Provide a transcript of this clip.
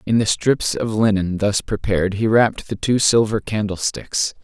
In the strips of linen thus prepared he wrapped the 2 silver candlesticks.